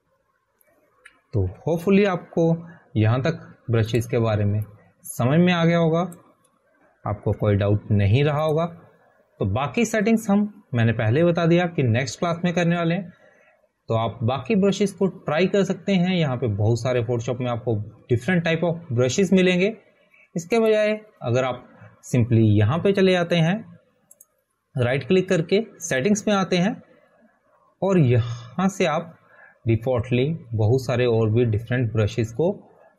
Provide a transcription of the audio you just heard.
तो होपफुली आपको यहाँ तक ब्रशेज़ के बारे में समझ में आ गया होगा, आपको कोई डाउट नहीं रहा होगा। तो बाकी सेटिंग्स मैंने पहले बता दिया कि नेक्स्ट क्लास में करने वाले हैं। तो आप बाकी ब्रशेज़ को ट्राई कर सकते हैं। यहाँ पे बहुत सारे फोटोशॉप में आपको डिफरेंट टाइप ऑफ ब्रशेज़ मिलेंगे। इसके बजाय अगर आप सिंपली यहाँ पे चले जाते हैं, राइट क्लिक करके सेटिंग्स में आते हैं और यहाँ से आप डिफ़ॉल्टली बहुत सारे और भी डिफरेंट ब्रशेज़ को